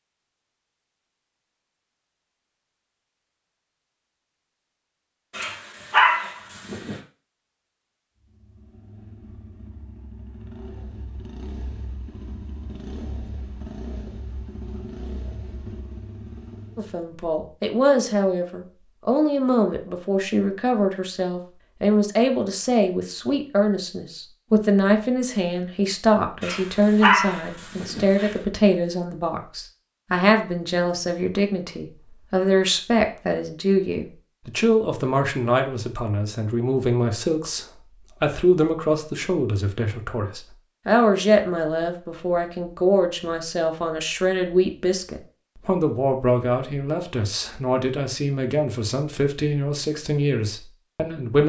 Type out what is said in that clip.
Telephone pole. It was, however, only a moment before she recovered herself and was able to say with sweet earnestness. With the knife in his hand, he stopped as he turned inside and stared at the potatoes on the box. "I have been jealous of your dignity, of the respect that is due you." The chill of the Martian night was upon us, and removing my silks, I threw them across the shoulders of Desert Tortoise. "Hours yet, my love, before I can gorge myself on a shredded wheat biscuit." When the war broke out, he left us, nor did I see him again for some 15 or 16 years. Men and women